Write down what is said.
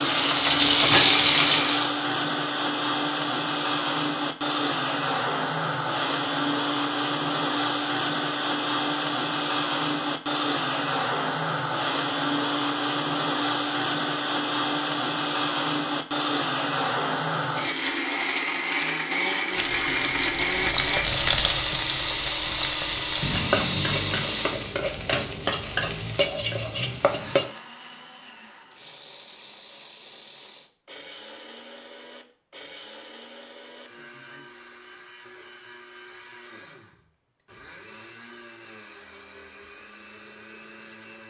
(no speech)